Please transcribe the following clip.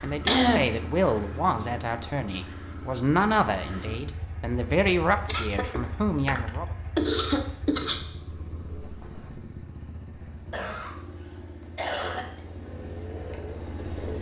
And they do say that Will was at our tourney, was none other, indeed, than the very Roughbeard from whom young Robert...